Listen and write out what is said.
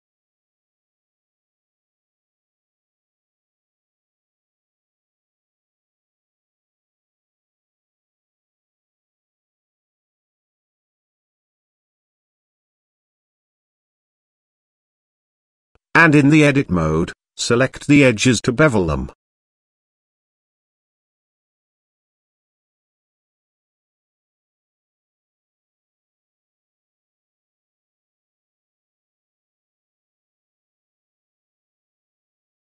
And in the edit mode, select the edges to bevel them.